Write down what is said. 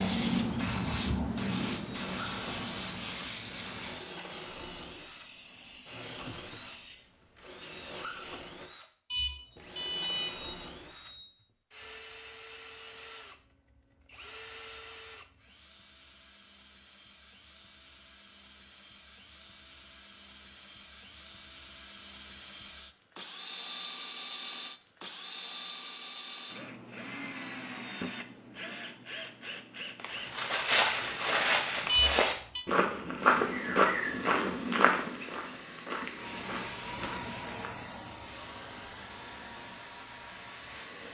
(no speech)